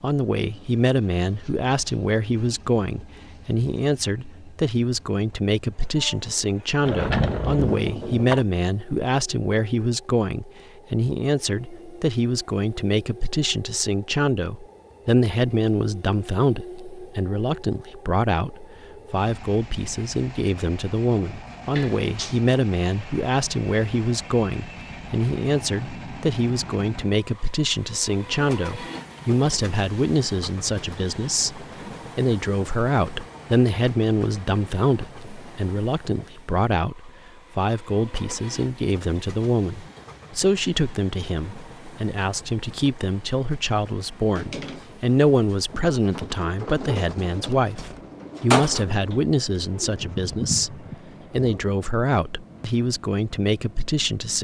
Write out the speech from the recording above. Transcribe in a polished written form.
On the way, he met a man who asked him where he was going, and he answered that he was going to make a petition to sing Chando. On the way, he met a man who asked him where he was going, and he answered that he was going to make a petition to sing Chando. Then the headman was dumbfounded, and reluctantly brought out 5 gold pieces and gave them to the woman. On the way, he met a man who asked him where he was going, and he answered that he was going to make a petition to sing Chando. "You must have had witnesses in such a business." And they drove her out. Then the headman was dumbfounded, and reluctantly brought out 5 gold pieces and gave them to the woman. So she took them to him, and asked him to keep them till her child was born, and no one was present at the time but the headman's wife. "You must have had witnesses in such a business." And they drove her out. He was going to make a petition to sing